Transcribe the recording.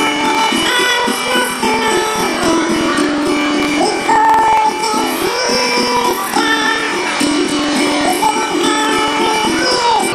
(no speech)